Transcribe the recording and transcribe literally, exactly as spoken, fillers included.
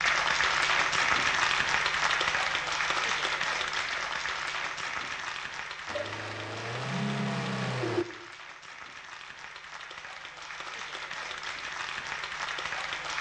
(no speech)